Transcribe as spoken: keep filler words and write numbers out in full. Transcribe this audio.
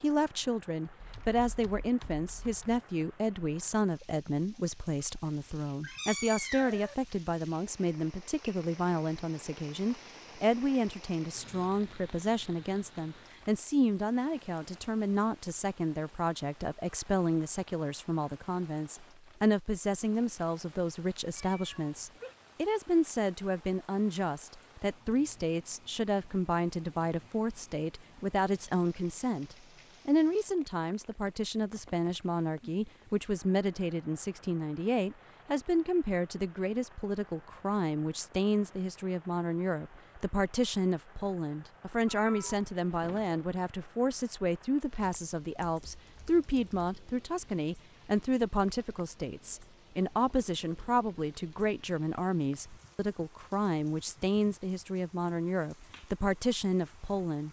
He left children, but as they were infants, his nephew, Edwy, son of Edmund, was placed on the throne. As the austerity affected by the monks made them particularly violent on this occasion, Edwy entertained a strong prepossession against them, and seemed on that account determined not to second their project of expelling the seculars from all the convents, and of possessing themselves of those rich establishments. It has been said to have been unjust that three states should have combined to divide a fourth state without its own consent, and in recent times the partition of the Spanish monarchy, which was meditated in sixteen ninety-eight, has been compared to the greatest political crime which stains the history of modern Europe, the partition of Poland. A French army sent to them by land would have to force its way through the passes of the Alps, through Piedmont, through Tuscany, and through the Pontifical States, in opposition probably to great German armies. Political crime which stains the history of modern Europe, the partition of Poland.